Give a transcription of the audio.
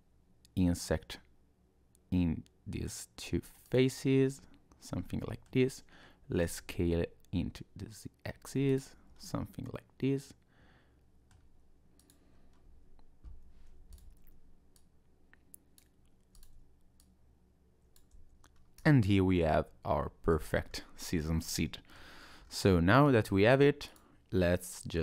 insert in these two faces, something like this. Let's scale it into the z-axis, something like this. And here we have our perfect sesame seed. So now that we have it, let's just